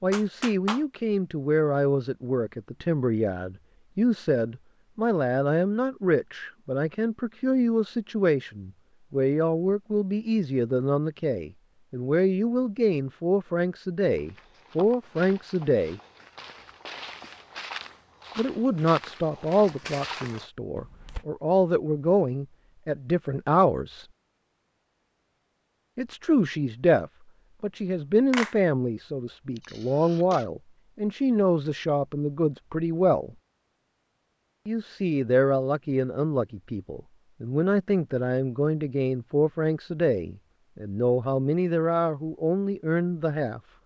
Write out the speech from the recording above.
Why, you see, when you came to where I was at work at the timber yard, you said, 'My lad, I am not rich, but I can procure you a situation where your work will be easier than on the quay, and where you will gain 4 francs a day.' 4 francs a day! But it would not stop all the clocks in the store, or all that were going at different hours. It's true she's deaf, but she has been in the family, so to speak, a long while, and she knows the shop and the goods pretty well. You see, there are lucky and unlucky people, and when I think that I am going to gain 4 francs a day, and know how many there are who only earn the half,